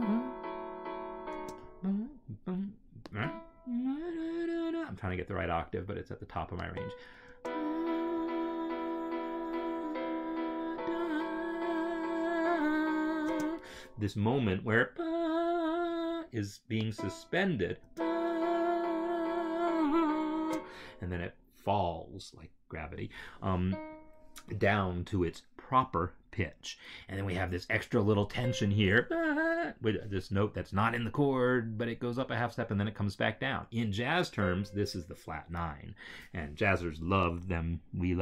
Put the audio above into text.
I'm trying to get the right octave, but it's at the top of my range. This moment where is being suspended, and then it falls like gravity down to its proper pitch. And then we have this extra little tension here with this note that's not in the chord, but it goes up a half step and then it comes back down. In jazz terms, this is the flat 9, and jazzers love them. We